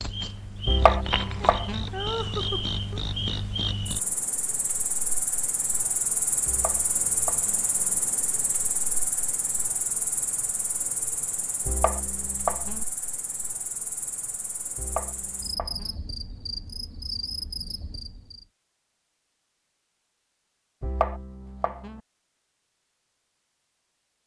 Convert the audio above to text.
(no speech)